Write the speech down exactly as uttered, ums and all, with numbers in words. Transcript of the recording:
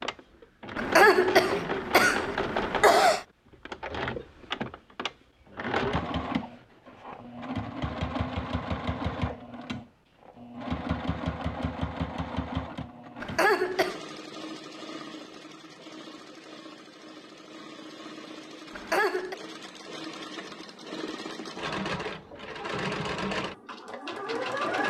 (no speech)